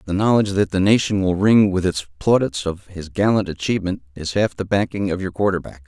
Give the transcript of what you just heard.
The knowledge that the nation will ring with its plaudits of his gallant achievement is half the backing of your quarterback.